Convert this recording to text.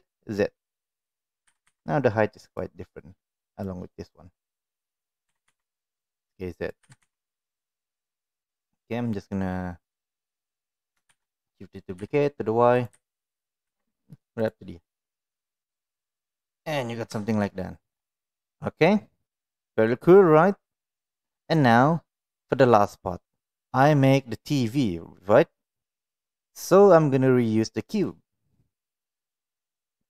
Z. Now the height is quite different along with this one. KZ. Okay, I'm just gonna shift the duplicate to the Y, wrap to D, and you got something like that. Okay, very cool, right? And now for the last part, I make the TV, right? So I'm gonna reuse the cube.